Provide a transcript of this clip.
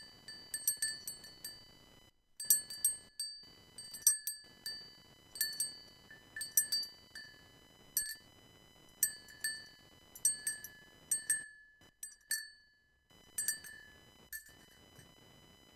(no speech)